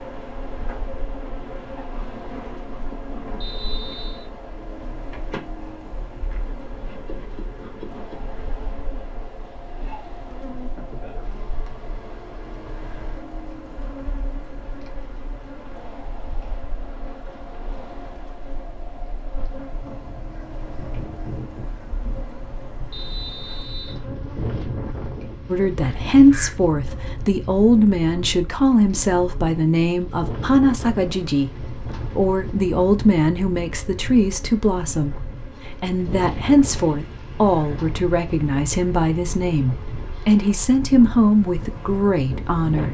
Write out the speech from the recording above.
Ordered that henceforth the old man should call himself by the name of Hanasakajiji, or the old man who makes the trees to blossom, and that henceforth all were to recognize him by this name, and he sent him home with great honor.